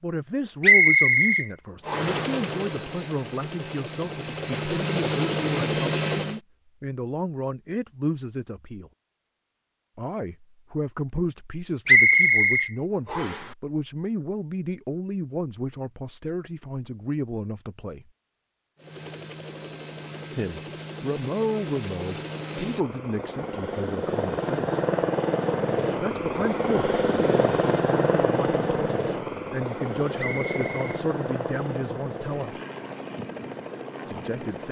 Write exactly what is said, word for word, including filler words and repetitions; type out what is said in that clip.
But if this role is amusing at first, would you enjoy the pleasure of laughing to yourself with the stupidity of visualized comedy? In the long run, it loses its appeal. I, who have composed pieces for the keyboard which no one plays, but which may well be the only ones which our posterity finds agreeable enough to play. Him. Rameau, Rameau, people didn't accept you for your common sense. That's what I'm forced to say to myself whenever my life touches it, and you can judge how much this uncertainty damages one's talent. Dejected